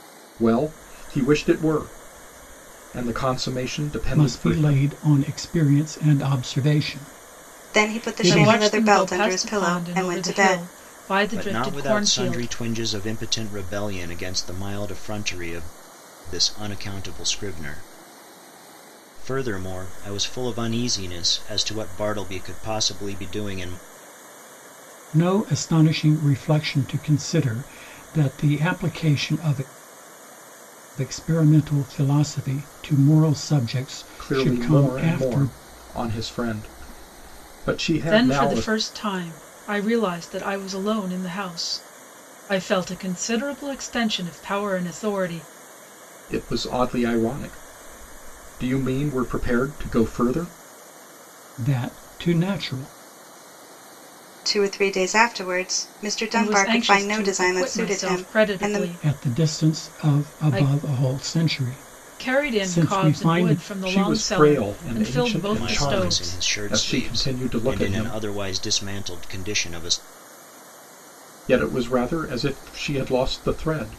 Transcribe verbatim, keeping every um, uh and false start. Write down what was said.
Well, he wished it were, and the consummation depended must be laid on experience and observation. Then he put the chain and leather belt under his pillow and went to bed. By the but not without sundry twinges of impotent rebellion against the mild effrontery of this unaccountable scrivener. Furthermore, I was full of uneasiness as to what Bartleby could possibly be doing in... No astonishing reflection to consider that the application of experimental philosophy to moral subjects clearly should come more and after more on his friend. But she had then now for the first time I realized that I was alone in the house. I felt a considerable extension of power and authority. It was oddly ironic. Do you mean we're prepared to go further? That too natural. Two or three days afterwards, Mister Dunbar could find no design that suited him, and the at the distance of above I a whole century. Carried in Since cogs and wood from the long cellar and, and filled both the stoves. In his shirt as she continued to look and at in him. An otherwise dismantled condition of his. Yet it was rather as if she had lost the thread.